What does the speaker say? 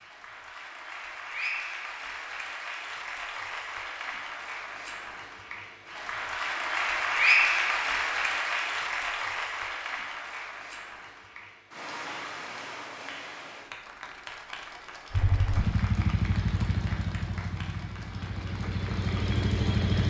(no speech)